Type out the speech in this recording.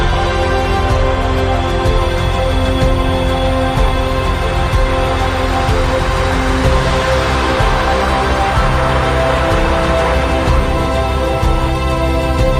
(no speech)